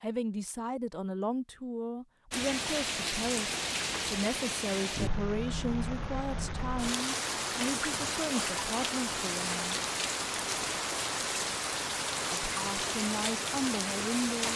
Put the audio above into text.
Having decided on a long tour, we went first to Paris. The necessary preparations required time, and we took a furnished apartment for one night. A passion lies under her window,